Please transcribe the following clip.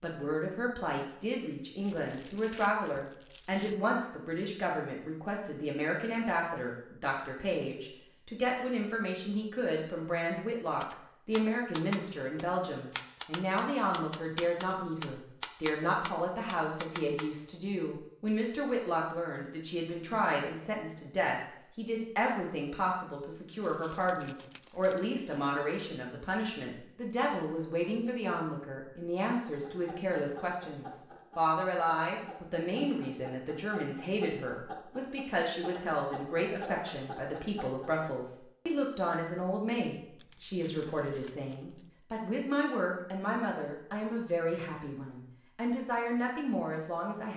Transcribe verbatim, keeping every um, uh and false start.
But word of her plight did reach England through a traveler, and at once the British government requested the American ambassador, Doctor Page, to get what information he could from Brand Whitlock, the American minister in Belgium. And now the onlooker dared not meet her, dared not call at the house as he had used to do. When Mister Whitlock learned that she had been tried and sentenced to death, he did everything possible to secure her pardon, or at least a moderation of the punishment. The devil was waiting for the onlooker in the answers to his careless questions. Father alive, but the main reason that the Germans hated her was because she was held in great affection by the people of Brussels. He looked on as an old maid, she is reported as saying, but with my work and my mother I am a very happy one, and desire nothing more as long as I